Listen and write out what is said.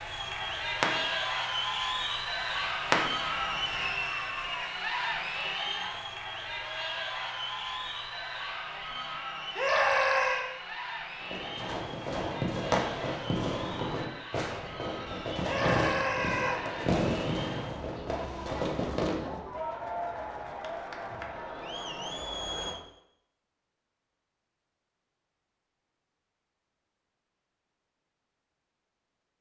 (no speech)